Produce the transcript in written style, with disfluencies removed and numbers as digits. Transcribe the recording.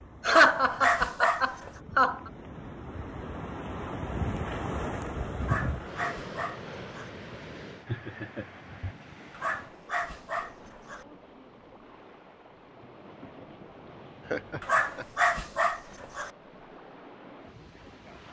(no speech)